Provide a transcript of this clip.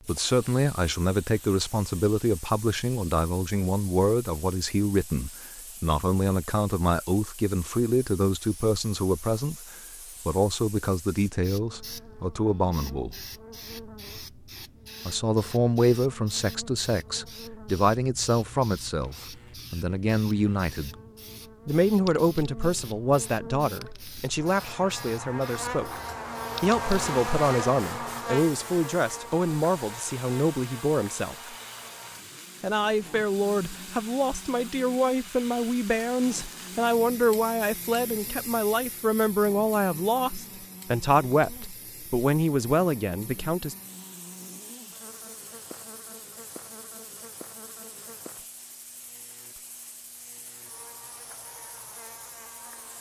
but certainly I shall never take the responsibility of publishing or divulging one word of what is here written, not only on account of my oath given freely to those 2 persons who were present, but also because the details are too abominable. I saw the form waver from sex to sex, dividing itself from itself, and then again reunited. The maiden who had opened to Percival was that daughter, and she laughed harshly as her mother spoke. He helped Percival put on his armor, and when he was fully dressed, Owen marveled to see how nobly he bore himself. "And I, fair lord, have lost my dear wife and my wee bairns, and I wonder why I fled and kept my life, remembering all I have lost." And Todd wept, but when he was well again, the Countess...